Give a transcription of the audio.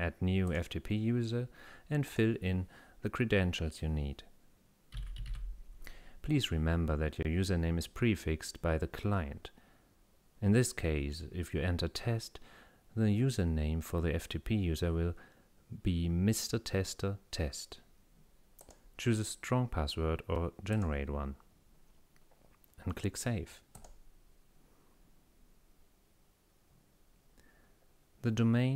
add new FTP user and fill in the credentials you need. Please remember that your username is prefixed by the client. In this case, if you enter test, the username for the FTP user will be Mr. Tester Test. Choose a strong password or generate one and click Save. The domain